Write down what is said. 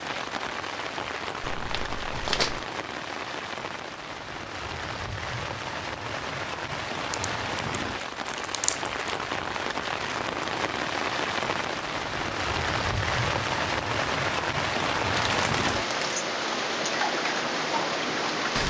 (no speech)